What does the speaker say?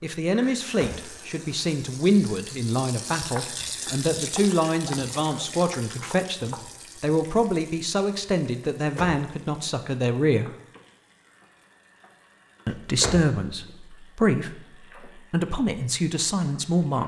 If the enemy's fleet should be seen to windward in line of battle, and that the two lines and advance squadron could fetch them, they will probably be so extended that their van could not succour their rear. Disturbance. Brief, and upon it ensued a silence more marked.